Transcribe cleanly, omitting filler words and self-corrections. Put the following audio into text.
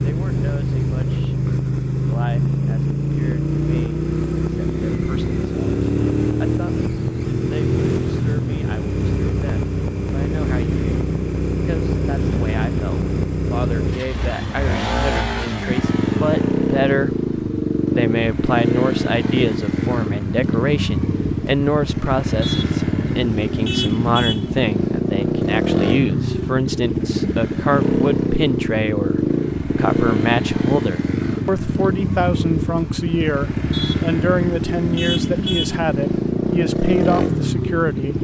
They weren't noticing much life as it appeared to me, except their persons. I thought they wouldn't disturb me, I would disturb them. But I know how you feel, because that's the way I felt. Father gave that Irish literature traces, but better. They may apply Norse ideas of form and decoration, and Norse processes in making some modern thing that they can actually use. For instance, a carved wood pin tray or copper match holder. Worth 40,000 francs a year, and during the 10 years that he has had it, he has paid off the security